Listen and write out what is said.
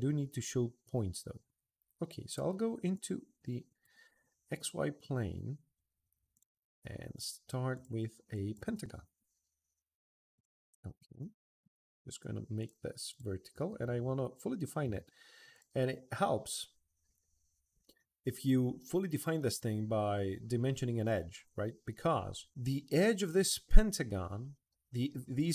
do need to show points though. Okay, so I'll go into the XY plane and start with a pentagon. Okay, just going to make this vertical, and I want to fully define it. And it helps if you fully define this thing by dimensioning an edge, right? Because the edge of this pentagon, these